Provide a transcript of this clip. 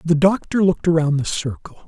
The doctor looked around the circle.